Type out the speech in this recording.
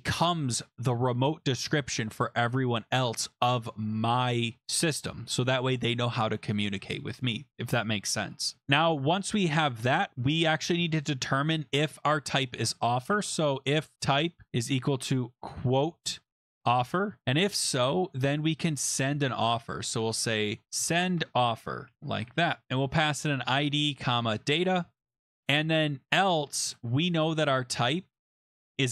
becomes the remote description for everyone else of my system. So that way they know how to communicate with me, if that makes sense. Now, once we have that, we actually need to determine if our type is offer. So if type is equal to quote offer, and if so, then we can send an offer. So we'll say send offer like that, and we'll pass in an ID comma data. And then else, we know that our type